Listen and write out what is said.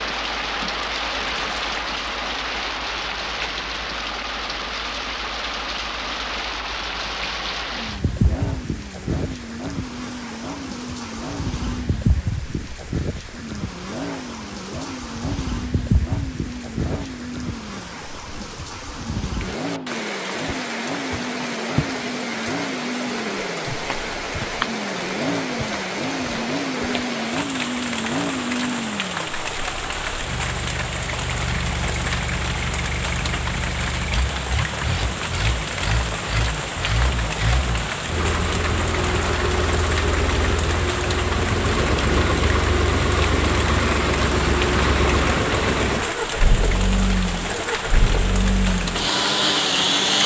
(no speech)